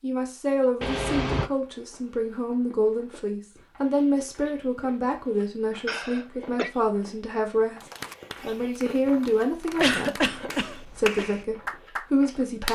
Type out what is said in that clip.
You must sail over the sea to Colchis and bring home the golden fleece. And then my spirit will come back with it, and I shall sleep with my fathers and to have rest. I'm ready to hear and do anything I can," said the vicar, who was busy